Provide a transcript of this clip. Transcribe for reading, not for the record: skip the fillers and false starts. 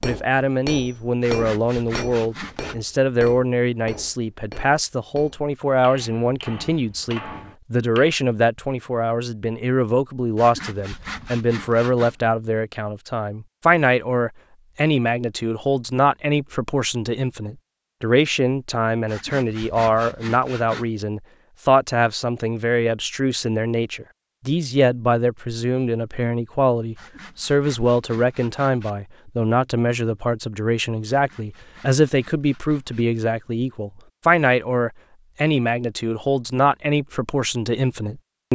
But if Adam and Eve, when they were alone in the world, instead of their ordinary night's sleep, had passed the whole 24 hours in one continued sleep, the duration of that 24 hours had been irrevocably lost to them and been forever left out of their account of time. Finite, or any magnitude, holds not any proportion to infinite. Duration, time, and eternity are, not without reason, thought to have something very abstruse in their nature. These yet, by their presumed and apparent equality, serve as well to reckon time by, though not to measure the parts of duration exactly, as if they could be proved to be exactly equal. Finite, or any magnitude, holds not any proportion to infinite.